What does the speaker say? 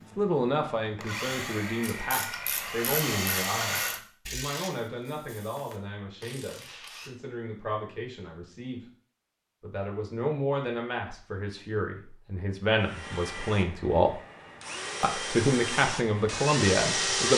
It's little enough I am concerned to redeem the past, save only in your eyes. In my own, I've done nothing at all that I am ashamed of, considering the provocation I received. But that it was no more than a mask for his fury, and his venom was plain to all. To whom the casting of the Columbiad was